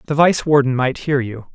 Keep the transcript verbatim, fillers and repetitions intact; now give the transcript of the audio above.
The vice warden might hear you.